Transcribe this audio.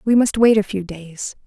We must wait a few days.